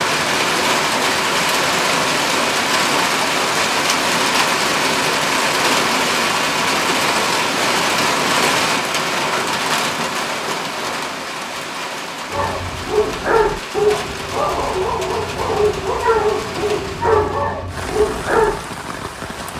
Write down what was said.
(no speech)